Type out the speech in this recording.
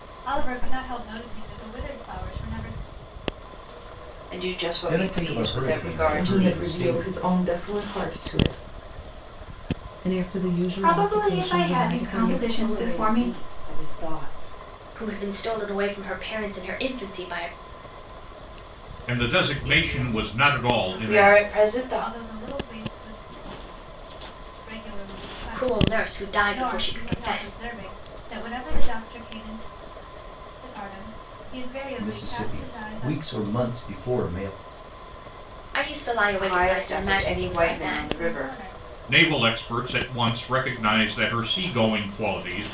Oliver could not help noticing that the withered flowers were never... And do just what we please without regard to the had revealed his own desolate heart to it. And after the usual... Probably if I had these compositions before me... of his thoughts. Who had been stolen away from her parents in her infancy by a... And the designation was not at all... We are at present the cruel nurse who died before she could confess. That whenever the doctor came into the garden, he invariably Mississippi, weeks or months before a mail. I used to lie awake at night to imagine any white man on the river. Naval experts at once recognized that her seagoing qualities